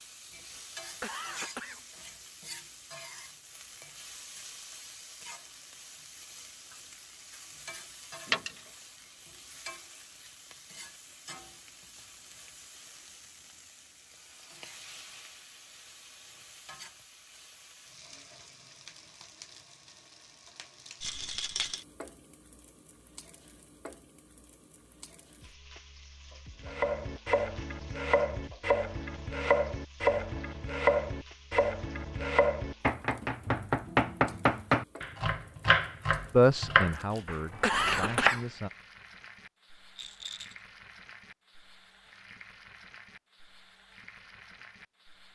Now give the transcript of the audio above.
Thus and halberd flashing the sun.